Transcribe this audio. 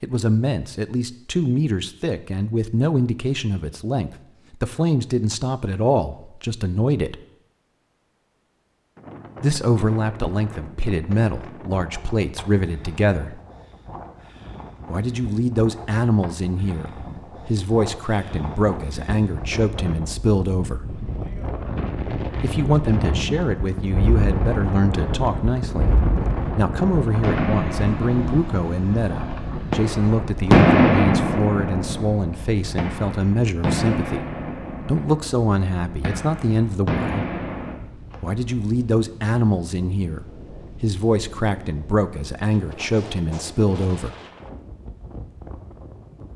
It was immense, at least 2 meters thick, and with no indication of its length. The flames didn't stop it at all, just annoyed it. This overlapped a length of pitted metal, large plates riveted together. "Why did you lead those animals in here?" His voice cracked and broke as anger choked him and spilled over. "If you want them to share it with you, you had better learn to talk nicely. Now come over here at once and bring Bruco and Meta." Jason looked at the older man's florid and swollen face and felt a measure of sympathy. "Don't look so unhappy. It's not the end of the world." "Why did you lead those animals in here?" His voice cracked and broke as anger choked him and spilled over.